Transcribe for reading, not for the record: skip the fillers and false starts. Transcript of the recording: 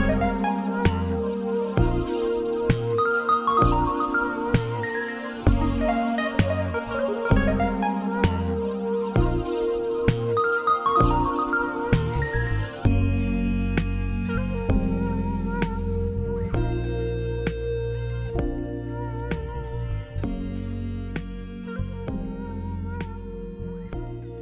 (no speech)